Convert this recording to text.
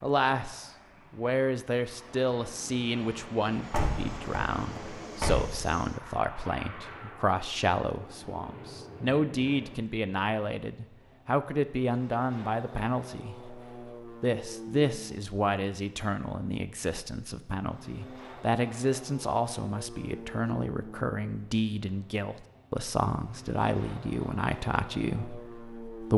Alas, where is there still a sea in which one could be drowned? So soundeth our plaint across shallow swamps. No deed can be annihilated. How could it be undone by the penalty? This is what is eternal in the existence of penalty. That existence also must be eternally recurring deed and guilt. The songs did I lead you when I taught you?